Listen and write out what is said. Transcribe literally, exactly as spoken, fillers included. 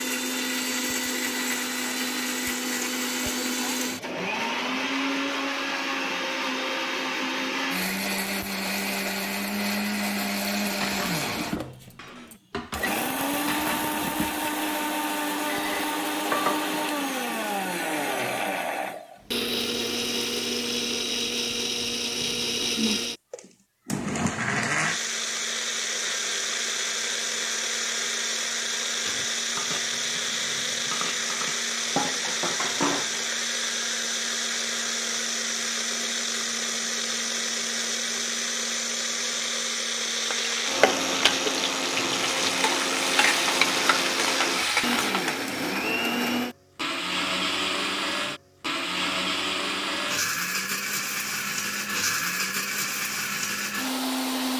(no speech)